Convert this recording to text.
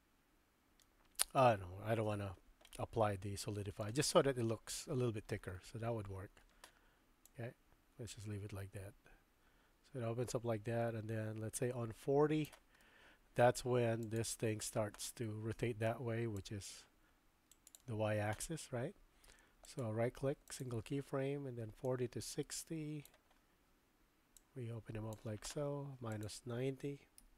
No, I don't want to apply the solidify, just so that it looks a little bit thicker. So that would work. Okay, let's just leave it like that. So it opens up like that, and then let's say on 40, that's when this thing starts to rotate that way, which is the y-axis, right? So right click, single keyframe, and then 40 to 60. We open them up like so, minus 90.